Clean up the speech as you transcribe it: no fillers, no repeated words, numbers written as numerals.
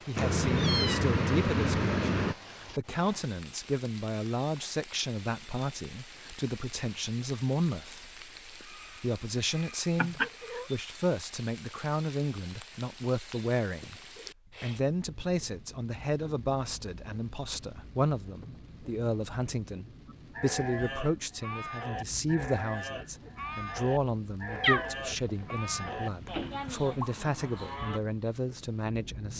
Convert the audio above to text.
he had seen with still deeper displeasure the countenance given by a large section of that party to the pretensions of Monmouth. The opposition, it seemed, wished first to make the crown of England not worth the wearing, and then to place it on the head of a bastard and impostor. One of them, the Earl of Huntingdon, bitterly reproached him with having deceived the Houses and drawn on them the guilt of shedding innocent blood, for indefatigable in their endeavours to manage an